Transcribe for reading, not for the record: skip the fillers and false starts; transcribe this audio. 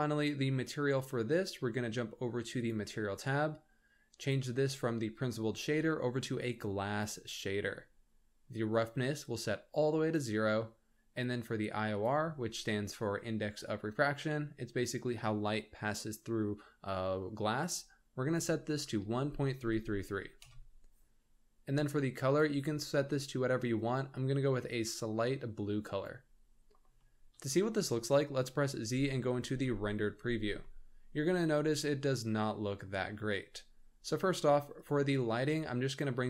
Finally, the material for this, we're going to jump over to the material tab, change this from the principled shader over to a glass shader. The roughness will set all the way to 0. And then for the IOR, which stands for index of refraction, it's basically how light passes through glass. We're going to set this to 1.333. And then for the color, you can set this to whatever you want. I'm going to go with a slight blue color. To see what this looks like, let's press Z and go into the rendered preview. You're going to notice it does not look that great. So first off, for the lighting, I'm just going to bring